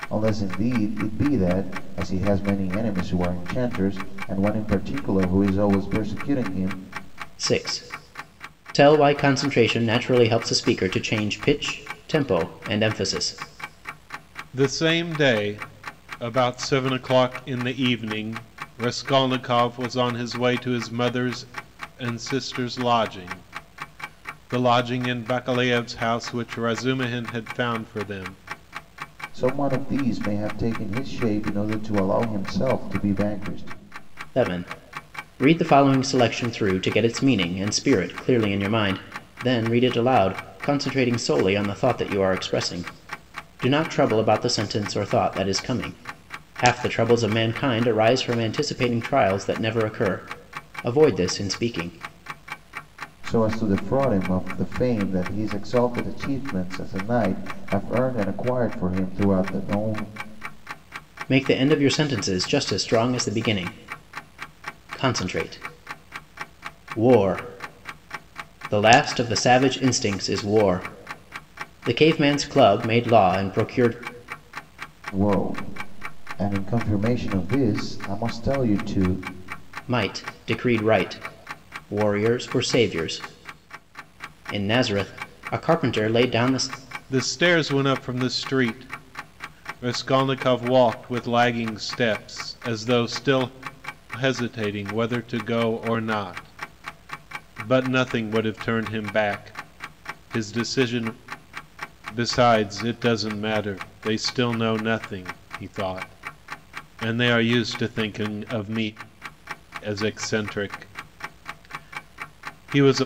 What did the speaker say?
unless indeed it be that, as he has many enemies who are enchanters, and one in particular who is always persecuting him. 6. Tell why concentration naturally helps a speaker to change pitch, tempo, and emphasis. The same day, about 7 o'clock in the evening, Raskolnikov was on his way to his mother's and sister's lodging, the lodging in Bakalaev's house which Razumihin had found for them. Some one of these may have taken his shape in order to allow himself to be vanquished. 7. Read the following selection through to get its meaning and spirit clearly in your mind. Then read it aloud, concentrating solely on the thought that you are expressing. Do not trouble about the sentence or thought that is coming. Half the troubles of mankind arise from anticipating trials that never occur. Avoid this in speaking. So as to defraud him of the fame that his exalted achievements as a knight have earned and acquired for him throughout the known. Make the end of your sentences just as strong as the beginning. Concentrate. War. The last of the savage instincts is war. The caveman's club made law and procured woe. And in confirmation of this, I must tell you too. Might decreed right. Warriors were saviors. In Nazareth, a carpenter laid down the stairs went up from the street. Raskolnikov walked with lagging steps, as though still hesitating whether to go or not. But nothing would have turned him back. His decision... Besides, it doesn't matter. They still know nothing, he thought. And they are used to thinking of me as eccentric. He was